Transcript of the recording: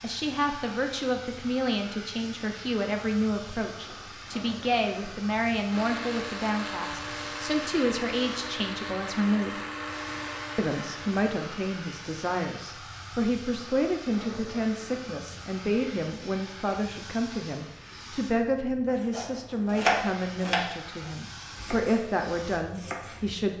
as she hath the virtue of the chameleon to change her hue at every new approach, to be gay with the merry and mournful with the downcast, so too is her age changeable as her mood. He might obtain his desires, for he persuaded him to pretend sickness, and bade him, when his father should come to him, to beg of him that his sister might come and minister to him, for if that were done he should